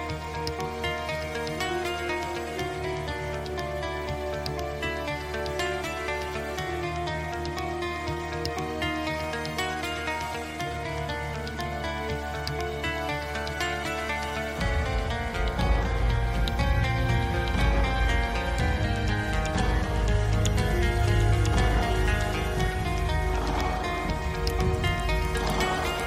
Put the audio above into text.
(no speech)